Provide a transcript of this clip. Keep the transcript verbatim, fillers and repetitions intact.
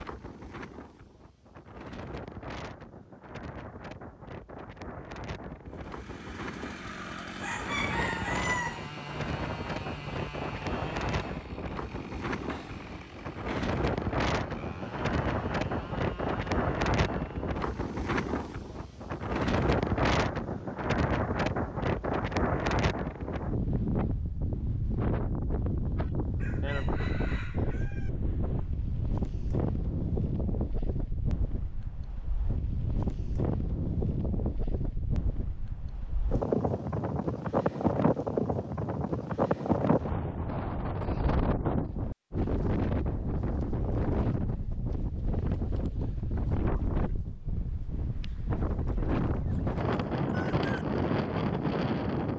Hello.